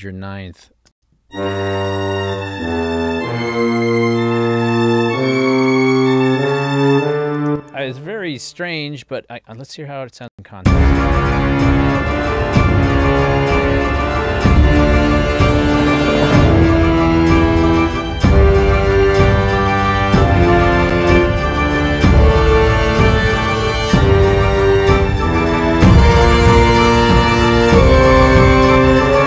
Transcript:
your 9th. It's very strange, but let's hear how it sounds in context.